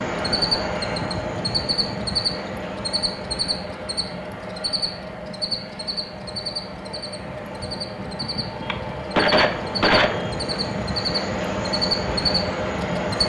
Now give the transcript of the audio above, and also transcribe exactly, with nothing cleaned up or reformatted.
(no speech)